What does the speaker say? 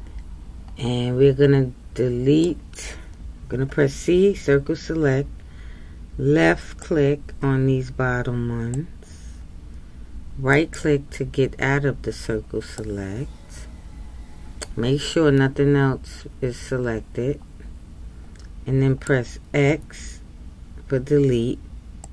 And we're going to delete, I'm going to press C, circle select, left click on these bottom ones, right click to get out of the circle select, make sure nothing else is selected, and then press X for delete,